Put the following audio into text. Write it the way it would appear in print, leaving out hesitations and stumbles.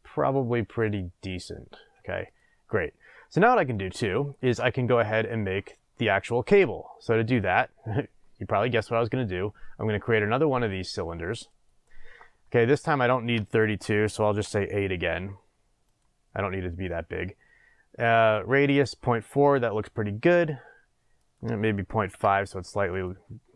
probably pretty decent. Okay, great. So now what I can do too is I can go ahead and make the actual cable. So to do that, you probably guessed what I was going to do. I'm going to create another one of these cylinders. Okay, this time I don't need 32, so I'll just say 8 again. I don't need it to be that big. Radius 0.4, that looks pretty good. Maybe 0.5, so it's slightly